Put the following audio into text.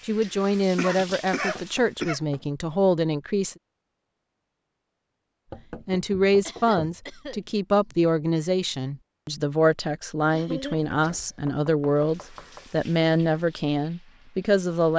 She would join in whatever effort the church was making to hold and increase and to raise funds to keep up the organization. The vortex lying between us and other worlds that man never can, because of the